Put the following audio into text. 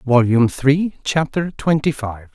Volume 3, Chapter 25.